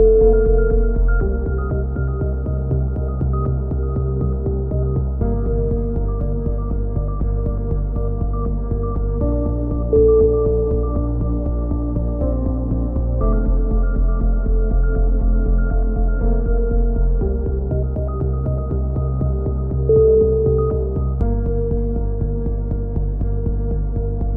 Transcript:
(no speech)